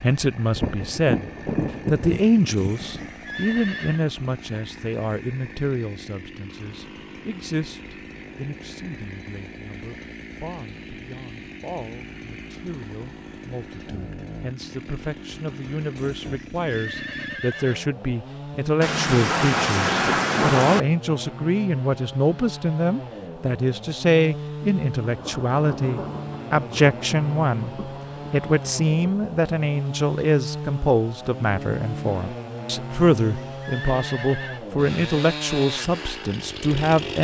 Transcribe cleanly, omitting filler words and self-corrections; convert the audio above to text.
Hence it must be said that the angels, even inasmuch as they are immaterial substances, exist in exceeding great number, far beyond all material multitude. Hence the perfection of the universe requires that there should be intellectual creatures. But all angels agree in what is noblest in them, that is to say, in intellectuality. Objection 1. It would seem that an angel is composed of matter and form. It's further impossible for an intellectual substance to have